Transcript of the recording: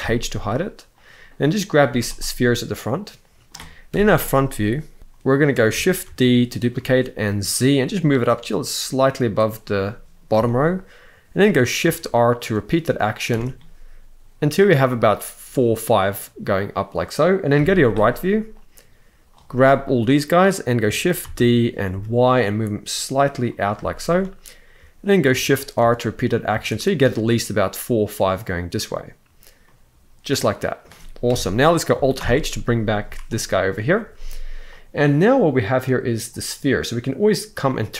H to hide it. And just grab these spheres at the front. Then in our front view, we're going to go Shift D to duplicate and Z and just move it up till it's slightly above the bottom row. And then go Shift R to repeat that action until you have about 4 or 5 going up like so. And then go to your right view, grab all these guys and go Shift D and Y and move them slightly out like so. And then go Shift R to repeat that action so you get at least about 4 or 5 going this way. Just like that. Awesome. Now let's go Alt H to bring back this guy over here. And now what we have here is the sphere. So we can always come and